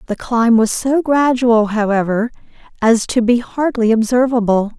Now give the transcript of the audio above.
The climb was so gradual, however, as to be hardly observable.